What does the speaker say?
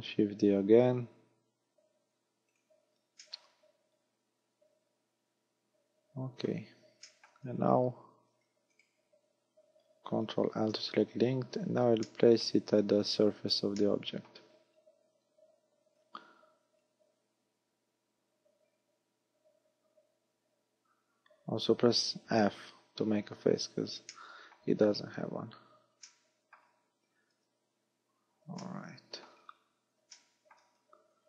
Shift D again. Okay, and now Ctrl Alt to select linked, and now I'll place it at the surface of the object. Also press F to make a face because it doesn't have one. Alright.